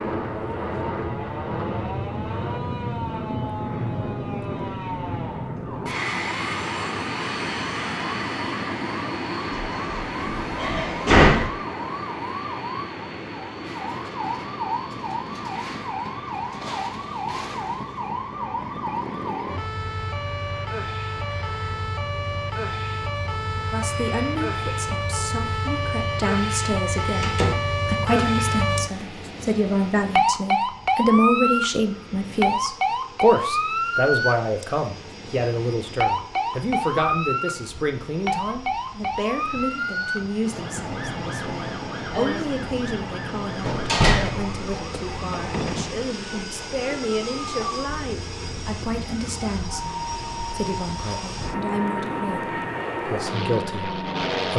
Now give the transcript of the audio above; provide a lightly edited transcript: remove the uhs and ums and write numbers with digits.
As the unknown footsteps softly crept down the stairs again. "I quite understand, sir," said Yvonne valiantly, "and am already ashamed of my fears." "Of course. That is why I have come," he added a little sternly. "Have you forgotten that this is spring cleaning time?" The bear permitted them to amuse themselves in this way, only occasionally calling out when it went a little too far. "Children, spare me an inch of life." "I quite understand, sir," said Yvonne quietly, "and I am not afraid." "Yes, I'm guilty